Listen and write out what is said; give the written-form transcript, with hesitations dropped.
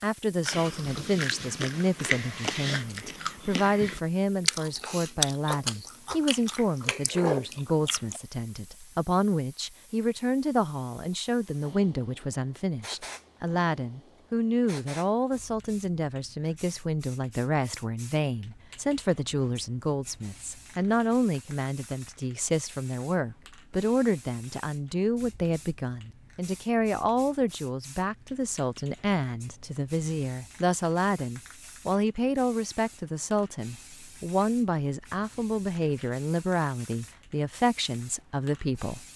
After the Sultan had finished this magnificent entertainment, provided for him and for his court by Aladdin, he was informed that the jewelers and goldsmiths attended, upon which he returned to the hall and showed them the window which was unfinished. Aladdin, who knew that all the Sultan's endeavors to make this window like the rest were in vain, sent for the jewelers and goldsmiths, and not only commanded them to desist from their work, but ordered them to undo what they had begun, and to carry all their jewels back to the Sultan and to the Vizier. Thus Aladdin, while he paid all respect to the Sultan, won by his affable behavior and liberality the affections of the people.